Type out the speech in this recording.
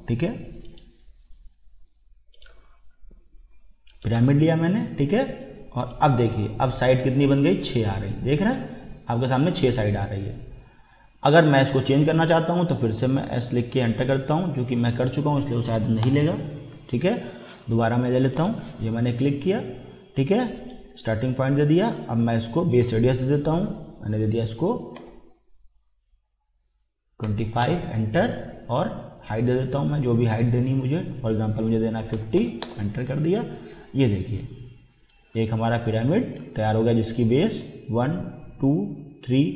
ठीक है, पिरामिड लिया मैंने, ठीक है। और अब देखिए, अब साइड कितनी बन गई, 6 आ रही, देख रहे हैं आपके सामने 6 साइड आ रही है। अगर मैं इसको चेंज करना चाहता हूं तो फिर से मैं एस लिख के एंटर करता हूं, जो कि मैं कर चुका हूं इसलिए वो शायद नहीं लेगा, ठीक है। दोबारा मैं ले लेता हूं, ये मैंने क्लिक किया, ठीक है, स्टार्टिंग पॉइंट दे दिया। अब मैं इसको बेस रेडियस दे देता हूं, मैंने दे दिया इसको 25, एंटर, और हाइट दे देता हूं मैं, जो भी हाइट देनी मुझे, फॉर एग्जांपल मुझे देना है 50, एंटर कर दिया। ये देखिए एक हमारा पिरामिड तैयार हो गया जिसकी बेस 1, 2, 3